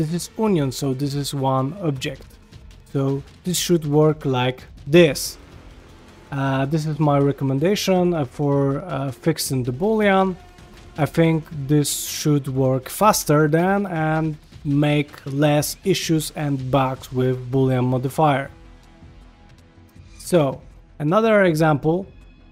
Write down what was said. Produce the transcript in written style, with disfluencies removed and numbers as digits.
This is onion, so this is one object. So this should work like this. This is my recommendation for fixing the boolean. I think this should work faster then and make less issues and bugs with boolean modifier. So another example,